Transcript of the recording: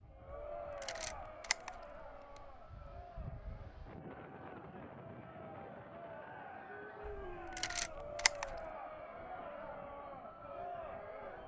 (no speech)